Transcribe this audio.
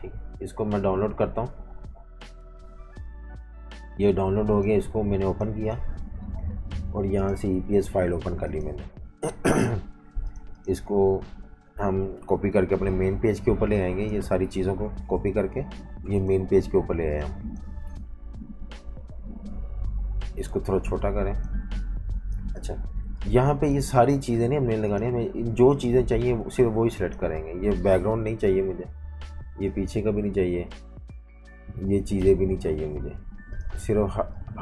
इसको मैं डाउनलोड करता हूँ। ये डाउनलोड हो गया, इसको मैंने ओपन किया और यहाँ से EPS फाइल ओपन कर ली मैंने। इसको हम कॉपी करके अपने मेन पेज के ऊपर ले आएंगे। ये सारी चीज़ों को कॉपी करके ये मेन पेज के ऊपर ले आए हम। इसको थोड़ा छोटा करें। अच्छा, यहाँ पे ये सारी चीज़ें नहीं हमने लगानी है। जो चीज़ें चाहिए सिर्फ वो ही सिलेक्ट करेंगे। ये बैकग्राउंड नहीं चाहिए मुझे, ये पीछे का भी नहीं चाहिए, ये चीज़ें भी नहीं चाहिए मुझे, सिर्फ